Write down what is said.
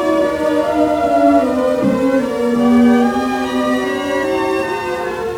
(no speech)